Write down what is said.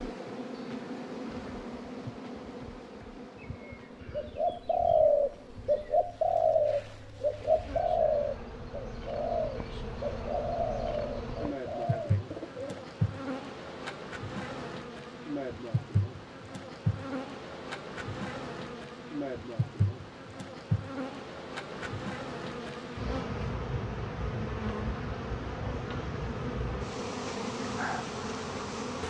(no speech)